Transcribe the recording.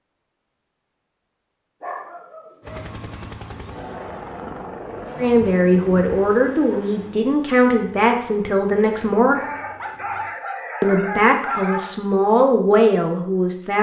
Cranberry, who had ordered the wheat, didn't count his bags until the next morning. The back of a small whale who was fast